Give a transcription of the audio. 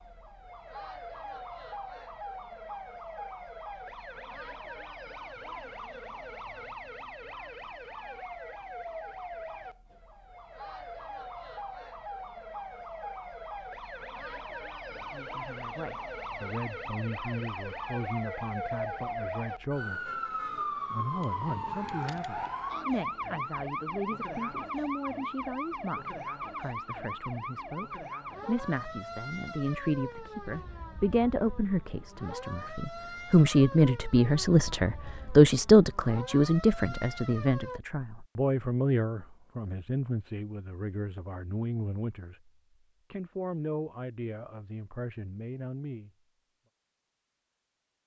The red pony fingers were closing upon Tad Butler's right shoulder, when all at once something happened. Nay, I value the lady's acquaintance no more than she values mine, cries the first woman who spoke. Miss Matthews then, at the entreaty of the keeper, began to open her case to Mr. Murphy, whom she admitted to be her solicitor, though she still declared she was indifferent as to the event of the trial. A boy familiar from his infancy with the rigors of our New England winters can form no idea of the impression made on me